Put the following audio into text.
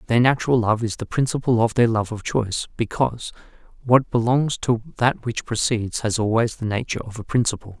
Their natural love is the principle of their love of choice, because what belongs to that which precedes has always the nature of a principle.